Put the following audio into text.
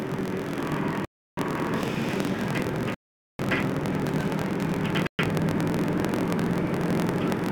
(no speech)